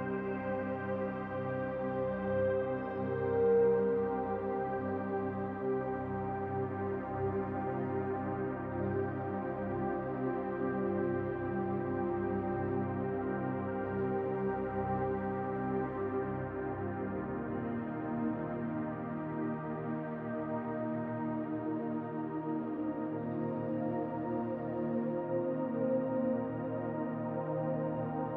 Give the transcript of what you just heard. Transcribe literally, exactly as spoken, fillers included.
(no speech)